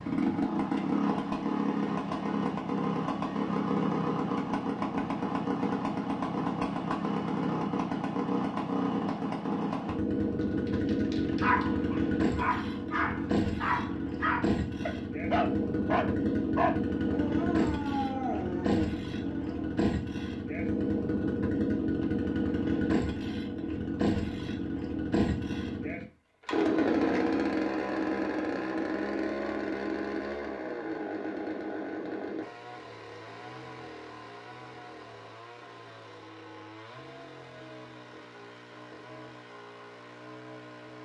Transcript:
(no speech)